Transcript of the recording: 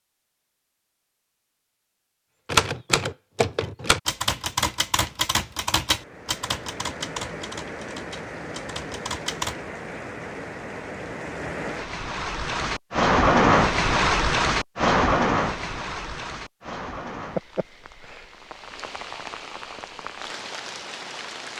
(no speech)